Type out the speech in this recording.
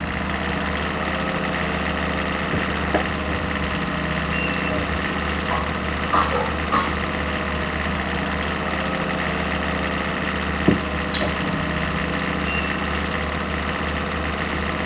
(no speech)